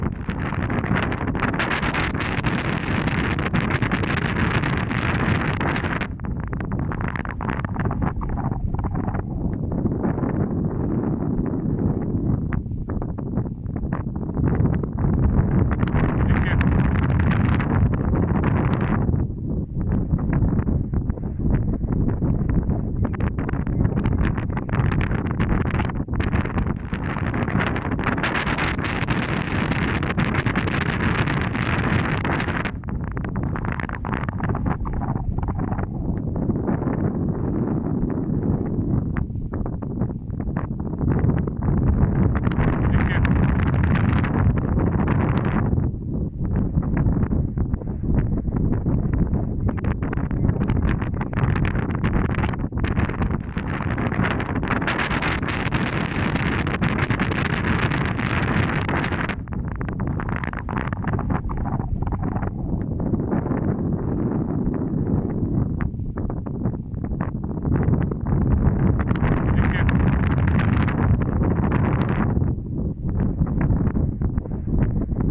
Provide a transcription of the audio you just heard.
(no speech)